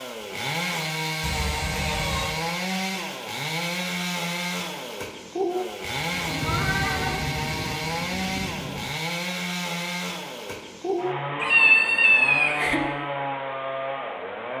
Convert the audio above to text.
(no speech)